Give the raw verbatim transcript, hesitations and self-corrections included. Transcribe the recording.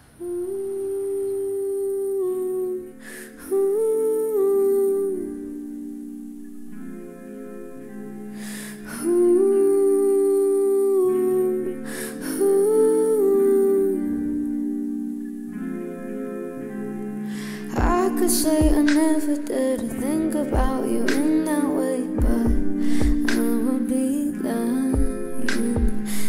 I could say I never did to think about you in that way, but I would be lying.